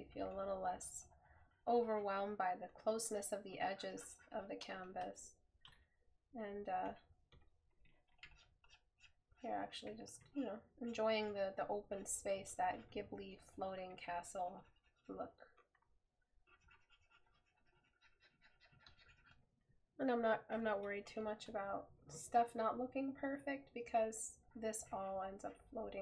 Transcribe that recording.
You feel a little less overwhelmed by the closeness of the edges of the canvas. And you're actually just, you know, enjoying the open space, that Ghibli floating castle look. And I'm not worried too much about stuff not looking perfect, because this all ends up floating